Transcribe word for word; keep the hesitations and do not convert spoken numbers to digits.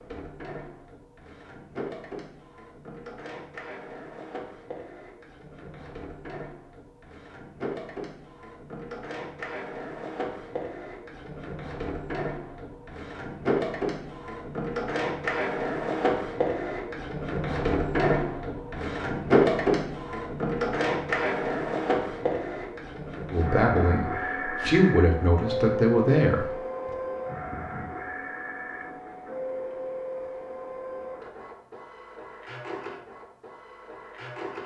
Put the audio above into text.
Babbling, few would have noticed that they were there.